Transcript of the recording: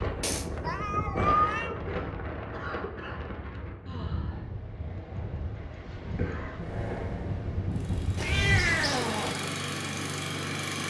(no speech)